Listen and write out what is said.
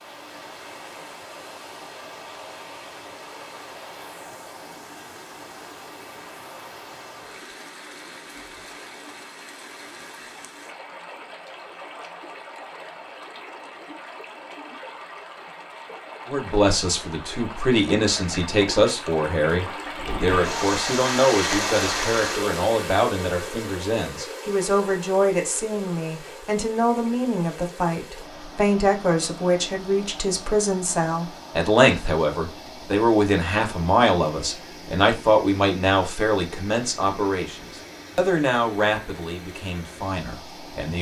Lord bless us for the two pretty innocents he takes us for, Harry. But there, of course, you don't know is we've got his character and all about him at our fingers' ends. He was overjoyed at seeing me, and to know the meaning of the fight, faint echoes of which had reached his prison cell. At length, however, they were within half a mile of us, and I thought we might now fairly commence operations. The weather now rapidly became finer, and the